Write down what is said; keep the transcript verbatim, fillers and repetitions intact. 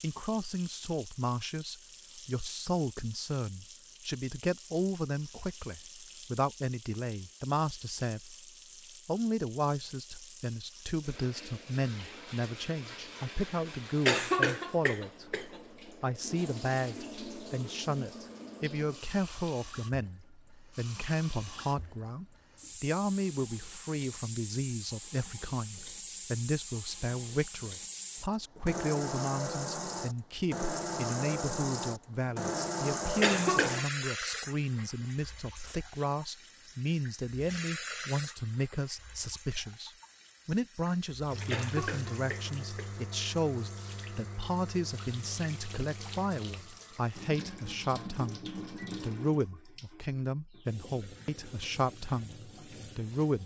In crossing salt marshes, your sole concern should be to get over them quickly, without any delay. The Master said, "Only the wisest and stupidest of men never change." I pick out the good and follow it. I see the bad and shun it. If you are careful of your men, and camp on hard ground, the army will be free from disease of every kind, and this will spell victory. Pass quickly over mountains and keep in the neighborhood of valleys. The appearance of a number of screens in the midst of thick grass means that the enemy wants to make us suspicious. When it branches out in different directions, it shows that parties have been sent to collect firewood. I hate a sharp tongue, the ruin of kingdom and home. I hate a sharp tongue, the ruin